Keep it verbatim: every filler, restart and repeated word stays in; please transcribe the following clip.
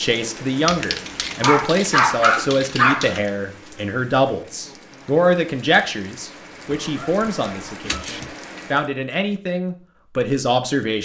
chased the younger, and will place himself so as to meet the hare in her doubles. Nor are the conjectures, which he forms on this occasion, founded in anything but his observation.